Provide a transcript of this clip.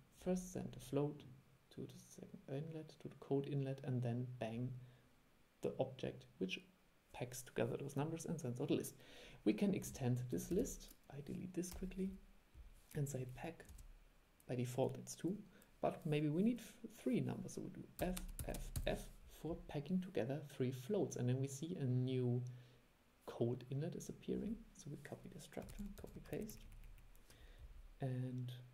First send a float to the second inlet, to the code inlet, and then bang the object which packs together those numbers and sends out a list. We can extend this list. I delete this quickly and say pack. By default it's 2, but maybe we need 3 numbers, so we do F for packing together 3 floats, and then we see a new code inlet is appearing. So we copy the structure, copy paste, and